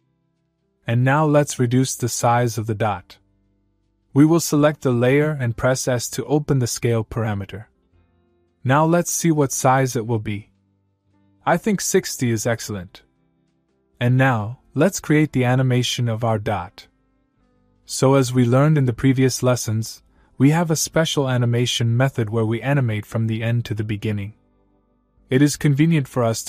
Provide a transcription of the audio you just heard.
And now let's reduce the size of the dot. We will select the layer and press S to open the scale parameter. Now let's see what size it will be. I think 60 is excellent. And now, let's create the animation of our dot. So as we learned in the previous lessons, we have a special animation method where we animate from the end to the beginning. It is convenient for us